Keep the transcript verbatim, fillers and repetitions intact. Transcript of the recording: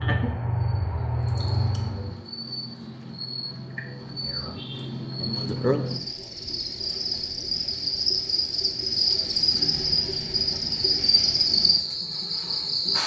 Was it early?